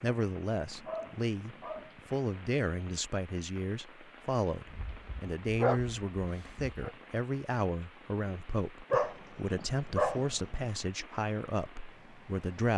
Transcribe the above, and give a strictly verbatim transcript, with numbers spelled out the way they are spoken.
Nevertheless, Lee, full of daring despite his years, followed, and the dangers were growing thicker every hour around Pope, would attempt to force a passage higher up, where the draught